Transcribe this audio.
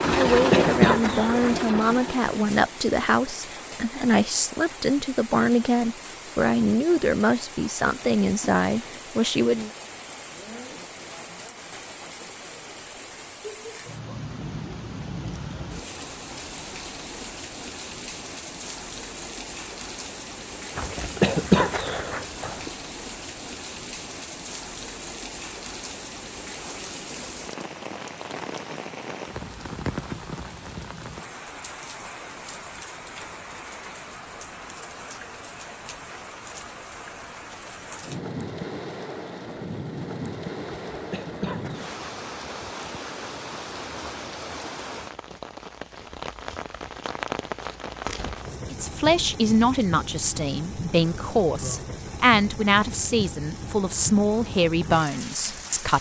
I waited around the barn until Mama Cat went up to the house, and then I slipped into the barn again, for I knew there must be something inside where she would. Its flesh is not in much esteem, being coarse, and, when out of season, full of small hairy bones.